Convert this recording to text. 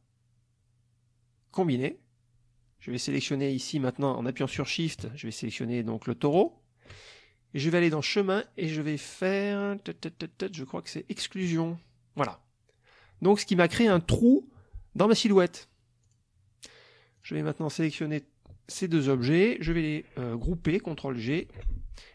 combiner. Je vais sélectionner ici maintenant, en appuyant sur Shift, je vais sélectionner donc le taureau. Et je vais aller dans chemin et je vais faire, je crois que c'est exclusion. Voilà. Donc ce qui m'a créé un trou dans ma silhouette. Je vais maintenant sélectionner ces deux objets, je vais les grouper, CTRL G,